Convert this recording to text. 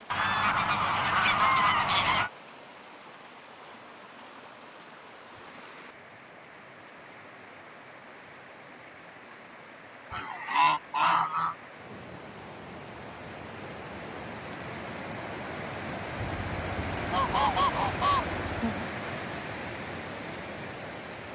(no speech)